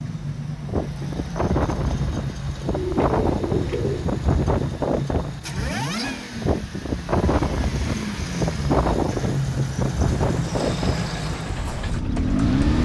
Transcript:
(no speech)